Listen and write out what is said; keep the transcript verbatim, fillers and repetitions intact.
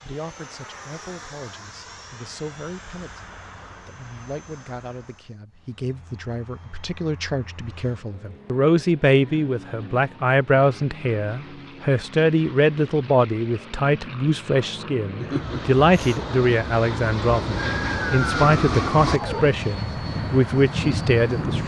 but he offered such ample apologies, he was so very penitent, that when Lightwood got out of the cab, he gave the driver a particular charge to be careful of him. The rosy baby with her black eyebrows and hair, her sturdy red little body with tight goose-flesh skin, delighted Darya Alexandrovna, in spite of the cross expression with which she stared at the